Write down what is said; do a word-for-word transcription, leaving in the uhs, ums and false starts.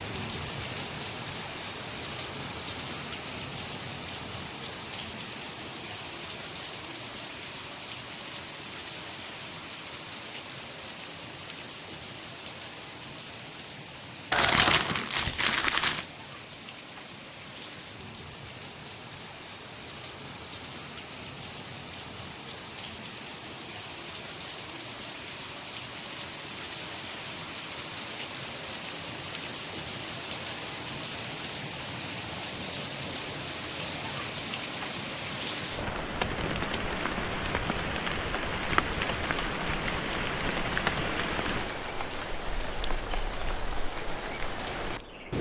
(no speech)